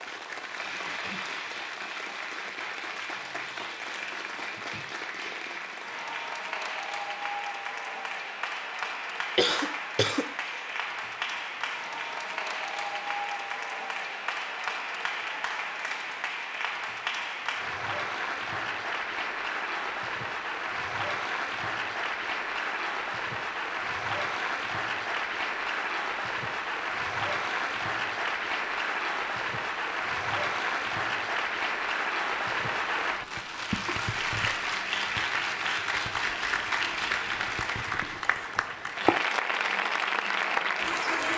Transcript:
(no speech)